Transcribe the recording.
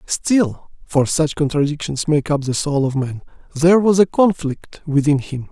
Still, for such contradictions make up the soul of man, there was a conflict within him.